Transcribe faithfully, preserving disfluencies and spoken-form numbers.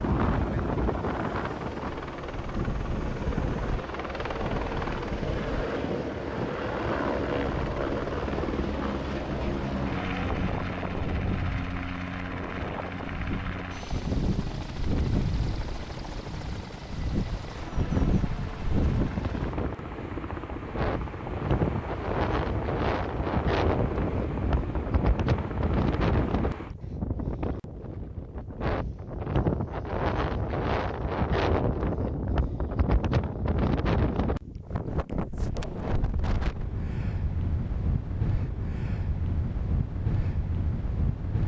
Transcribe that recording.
(no speech)